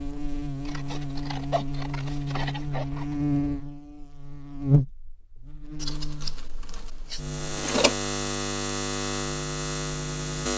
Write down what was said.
(no speech)